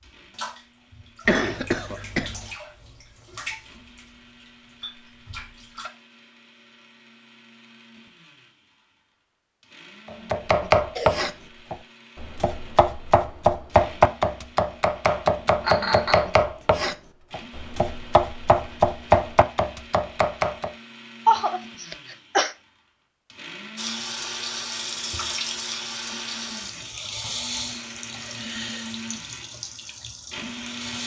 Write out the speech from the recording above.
(no speech)